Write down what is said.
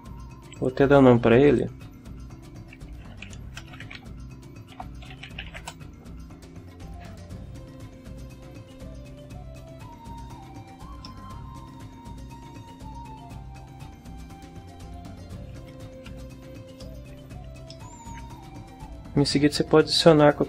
Vou até dar o nome para ele. Em seguida você pode adicionar